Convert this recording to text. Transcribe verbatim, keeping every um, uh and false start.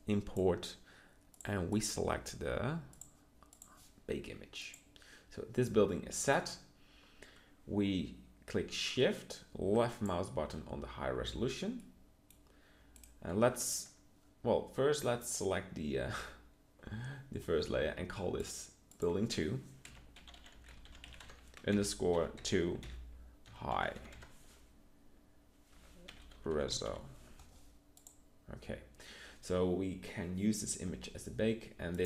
import, and we select the bake image. So this building is set. We click Shift, left mouse button on the high resolution. And let's, well, first let's select the, uh, the first layer and call this building two, underscore two high reso. Okay, so we can use this image as a bake, and this